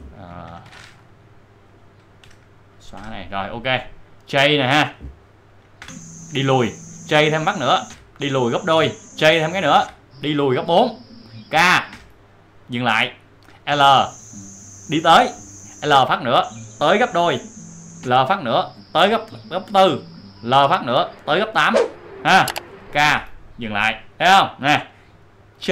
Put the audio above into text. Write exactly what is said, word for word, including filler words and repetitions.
À, xóa này. Rồi ok. J này ha. Đi lùi. J thêm mắt nữa. Đi lùi gấp đôi. J thêm cái nữa. Đi lùi gấp bốn. K. Dừng lại. L. Đi tới. L phát nữa. Tới gấp đôi. L phát nữa. Tới gấp gấp tư. L phát nữa. Tới gấp tám. Ha. K. Dừng lại. Thấy không? Nè.